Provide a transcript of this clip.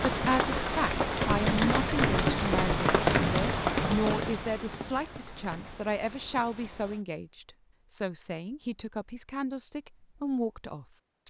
But as a fact, I am not engaged to marry Miss Trefoil, nor is there the slightest chance that I ever shall be so engaged." So saying, he took up his candlestick and walked off.